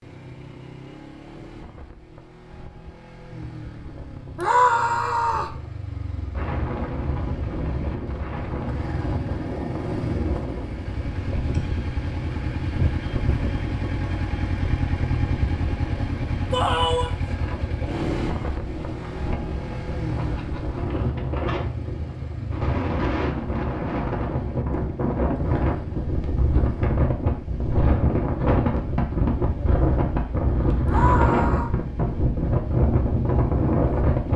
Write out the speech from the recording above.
(no speech)